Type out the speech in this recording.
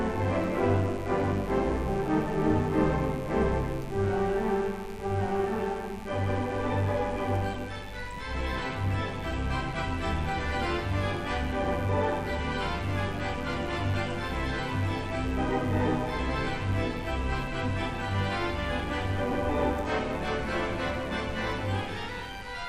(no speech)